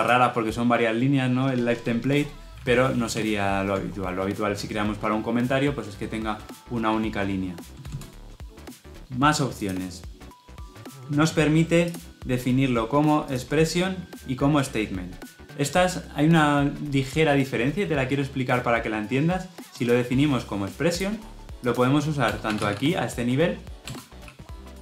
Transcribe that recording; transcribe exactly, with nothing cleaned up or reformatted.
raras porque son varias líneas, ¿no? El live template, pero no sería lo habitual. Lo habitual si creamos para un comentario, pues es que tenga una única línea. Más opciones. Nos permite definirlo como expression y como statement. Estas, hay una ligera diferencia y te la quiero explicar para que la entiendas. Si lo definimos como expression, lo podemos usar tanto aquí, a este nivel,